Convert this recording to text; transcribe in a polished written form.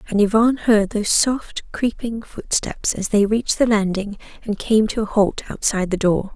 and Yvonne heard those soft, creeping footsteps as they reached the landing and came to a halt outside the door.